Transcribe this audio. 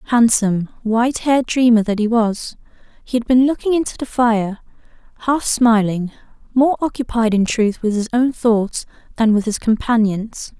handsome, white-haired dreamer that he was, he had been looking into the fire, half smiling, more occupied in truth with his own thoughts than with his companions.